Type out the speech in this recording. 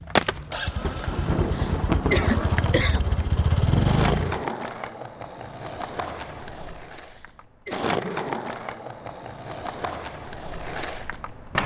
(no speech)